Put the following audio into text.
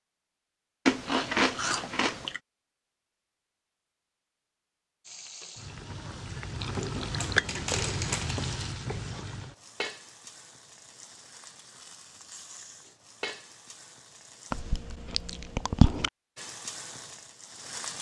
(no speech)